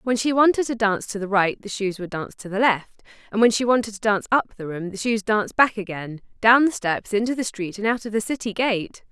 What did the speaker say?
When she wanted to dance to the right, the shoes would dance to the left, and when she wanted to dance up the room, the shoes danced back again, down the steps, into the street and out of the city gate.